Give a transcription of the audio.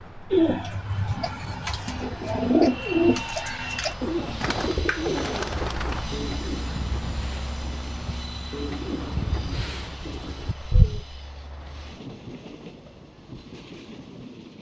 (no speech)